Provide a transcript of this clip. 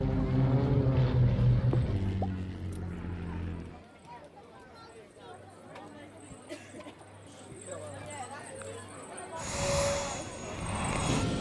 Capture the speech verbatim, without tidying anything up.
(no speech)